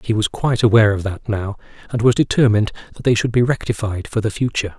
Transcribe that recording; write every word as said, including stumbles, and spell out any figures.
He was quite aware of that now, and was determined that they should be rectified for the future.